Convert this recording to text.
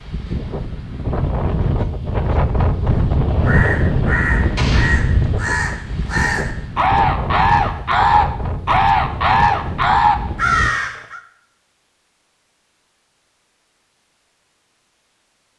(no speech)